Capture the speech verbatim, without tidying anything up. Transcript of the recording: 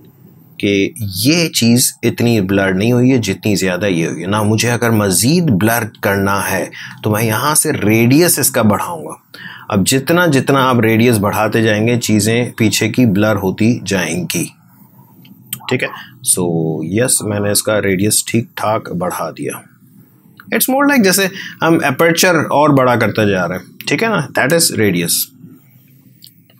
कि ये चीज़ इतनी ब्लर नहीं हुई है जितनी ज़्यादा ये हुई है ना। मुझे अगर मज़ीद ब्लर करना है तो मैं यहाँ से रेडियस इसका बढ़ाऊँगा। अब जितना जितना आप रेडियस बढ़ाते जाएंगे चीज़ें पीछे की ब्लर होती जाएंगी, ठीक है। सो यस, मैंने इसका रेडियस ठीक ठाक बढ़ा दिया। इट्स मोर लाइक जैसे हम एपर्चर और बड़ा करते जा रहे हैं, ठीक है ना, दैट इज़ रेडियस।